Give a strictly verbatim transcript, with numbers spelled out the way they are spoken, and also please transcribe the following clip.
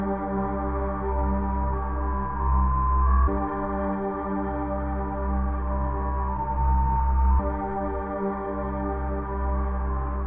(no speech)